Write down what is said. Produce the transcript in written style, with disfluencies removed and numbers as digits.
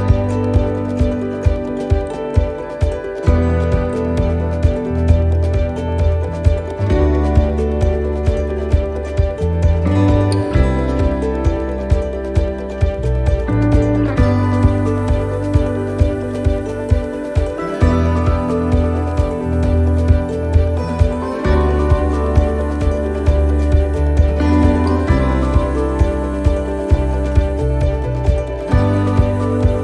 (no speech)